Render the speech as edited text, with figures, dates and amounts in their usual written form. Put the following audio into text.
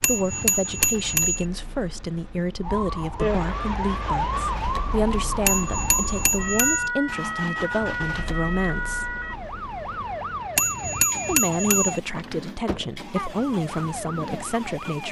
The work of vegetation begins first in the irritability of the bark and leaf buds. We understand them and take the warmest interest in the development of the romance. A man who would have attracted attention, if only from the somewhat eccentric nature